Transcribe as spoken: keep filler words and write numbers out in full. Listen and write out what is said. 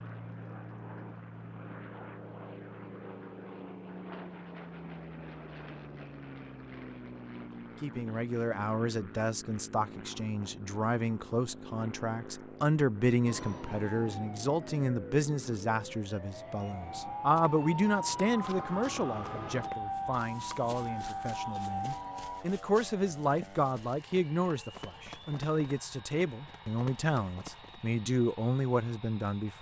Keeping regular hours at desk and stock exchange, driving close contracts, underbidding his competitors, and exulting in the business disasters of his fellows. Ah, but we do not stand for the commercial life, object the refined, scholarly, and professional man. In the course of his life, godlike, he ignores the flesh, until he gets to table, and only talents may do only what has been done before.